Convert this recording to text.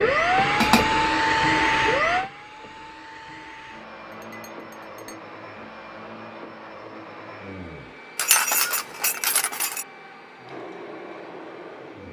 (no speech)